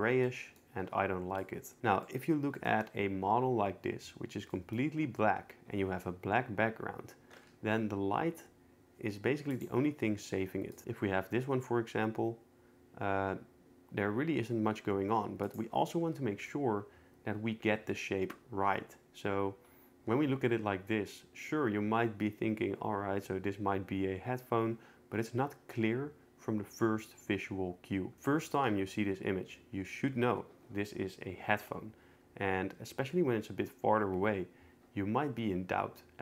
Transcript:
grayish and I don't like it. Now, if you look at a model like this, which is completely black and you have a black background, then the light is basically the only thing saving it. If we have this one, for example, there really isn't much going on, but we also want to make sure that we get the shape right. So when we look at it like this, sure, you might be thinking, all right, so this might be a headphone, but it's not clear from the first visual cue. First time you see this image, you should know this is a headphone. And especially when it's a bit farther away, you might be in doubt